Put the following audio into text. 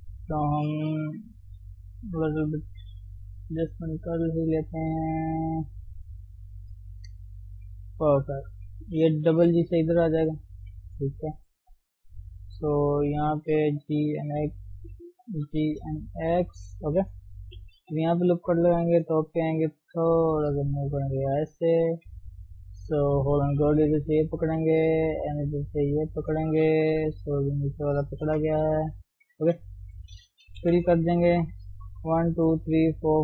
strong, little bit adjustment कर ही लेते हैं। परफेक्ट, ये डबल जी से इधर आ जाएगा, ठीक है। सो यहाँ पे GNX ओके। यहाँ पे लुक कर लगाएंगे तो पे आएंगे, थोड़ा सा मूव करेंगे ऐसे। सो होल्ड एंड गॉड इधर से ये पकड़ेंगे एंड इधर से ये पकड़ेंगे। सो नीचे वाला पकड़ा गया है, ओके। फिल कर देंगे 1 2 3 4